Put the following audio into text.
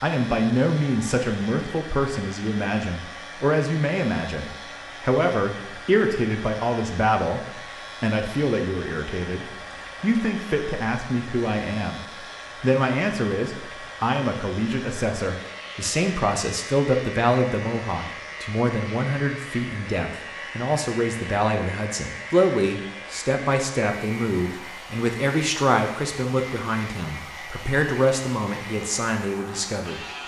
I am by no means such a mirthful person as you imagine, or as you may imagine. However, irritated by all this babble, and I feel that you are irritated, you think fit to ask me who I am. Then my answer is, I am a collegiate assessor. The same process filled up the Valley of the Mohawk to more than 100 feet in depth, and also raised the Valley of the Hudson. Slowly, step by step, they moved, and with every stride, Crispin looked behind him, prepared to rest the moment he had signed they were discovered.